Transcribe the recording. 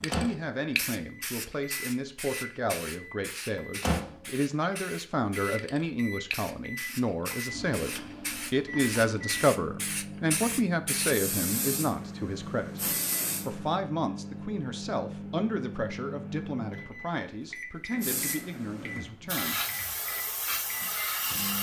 If we have any claim to a place in this portrait gallery of great sailors, it is neither as founder of any English colony, nor as a sailor. It is as a discoverer, and what we have to say of him is not to his credit. For 5 months, the Queen herself, under the pressure of diplomatic proprieties, pretended to be ignorant of his return.